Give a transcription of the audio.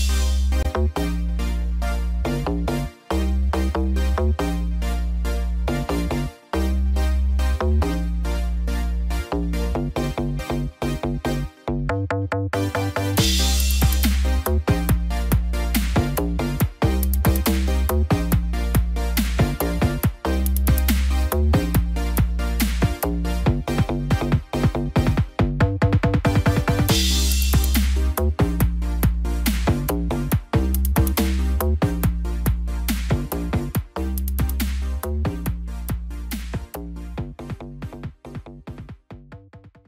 (no speech)